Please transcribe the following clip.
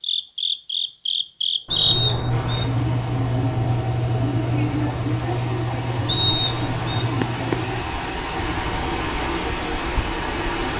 (no speech)